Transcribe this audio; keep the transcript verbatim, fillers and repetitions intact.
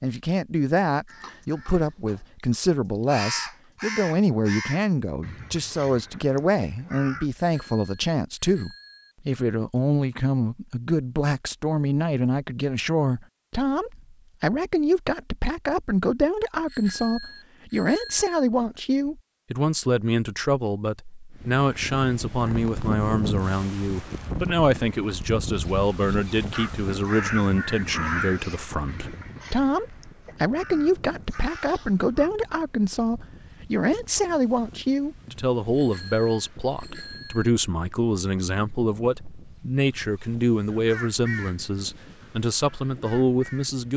And if you can't do that, you'll put up with considerable less. You'll go anywhere you can go, just so as to get away, and be thankful of the chance, too. If it'd only come a good black stormy night and I could get ashore. Tom, I reckon you've got to pack up and go down to Arkansas. Your Aunt Sally wants you. It once led me into trouble, but now it shines upon me with my arms around you. But now I think it was just as well Bernard did keep to his original intention and go to the front. Tom, I reckon you've got to pack up and go down to Arkansas. Your Aunt Sally wants you. To tell the whole of Beryl's plot, to produce Michael as an example of what nature can do in the way of resemblances, and to supplement the whole with Missus